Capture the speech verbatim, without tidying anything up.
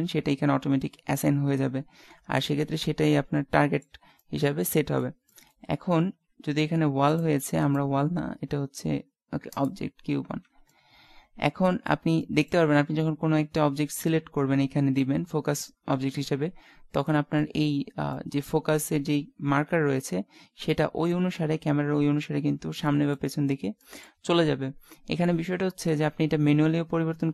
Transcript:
সেটা এখানে automatic assign হয়ে যাবে আর সেক্ষেত্রে সেটাই আপনার টার্গেট হিসাবে সেট হবে। এখন যদি এখানে ওয়াল হয়েছে, আমরা ওয়াল না, এটা হচ্ছে ওকে অবজেক্ট কিউব ওয়ান। এখন আপনি দেখতে পারবেন আপনি যখন কোনো একটা অবজেক্ট সিলেক্ট করবেন, এখানে দিবেন ফোকাস অবজেক্ট হিসেবে, তখন আপনার এই যে ফোকাসের যেই মার্কার রয়েছে সেটা ওই অনুসারে ক্যামেরার ওই অনুসারে কিন্তু সামনে বা পেছন দিকে চলে যাবে। এখানে বিষয়টা হচ্ছে যে আপনি এটা ম্যানুয়ালিও পরিবর্তন